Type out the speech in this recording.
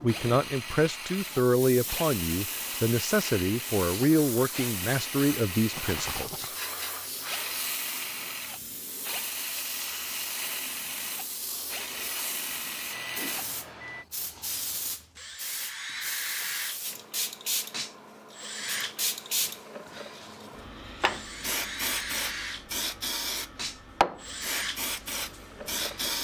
we cannot impress too thoroughly upon you the necessity for a real working mastery of these principles.